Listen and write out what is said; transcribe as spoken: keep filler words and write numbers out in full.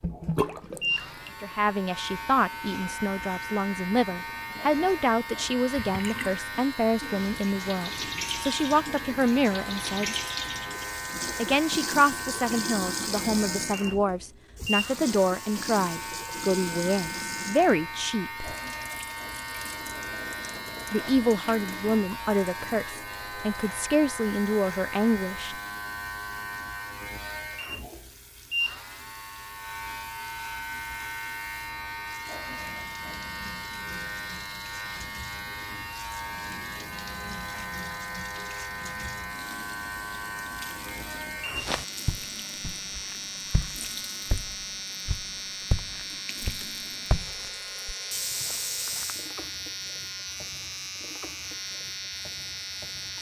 After having, as she thought, eaten Snowdrop's lungs and liver, had no doubt that she was again the first and fairest woman in the world, so she walked up to her mirror and said... Again she crossed the seven hills to the home of the seven dwarfs, knocked at the door, and cried, "Goody wares, very cheap." The evil-hearted woman uttered a curse, and could scarcely endure her anguish.